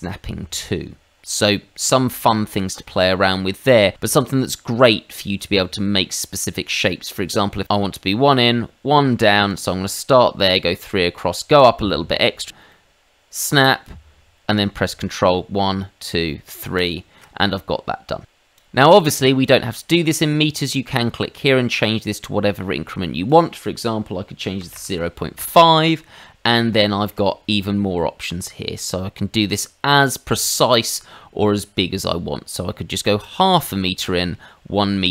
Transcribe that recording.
snapping too. So some fun things to play around with there, but something that's great for you to be able to make specific shapes. For example, if I want to be 1 in, 1 down, so I'm going to start there, go 3 across, go up a little bit extra, snap, and then press Control 1, 2, 3, and I've got that done. Now obviously we don't have to do this in meters. You can click here and change this to whatever increment you want. For example, I could change this to 0.5, and then I've got even more options here. So I can do this as precise or as big as I want. So I could just go 0.5 meter in, 1 meter